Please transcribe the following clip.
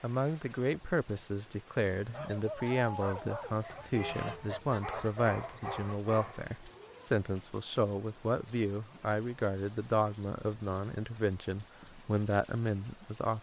Among the great purposes declared in the preamble of the Constitution is one to provide for the general welfare. This sentence will show with what view I regarded the dogma of non intervention when that amendment was offered.